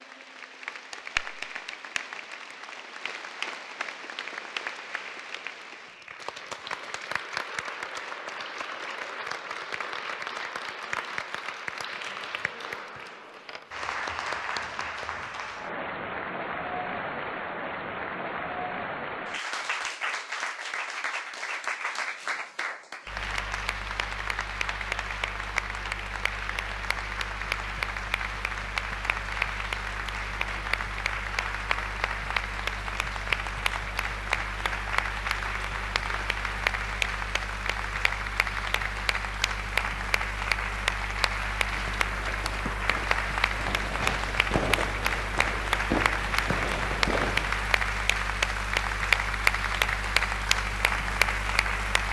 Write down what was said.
(no speech)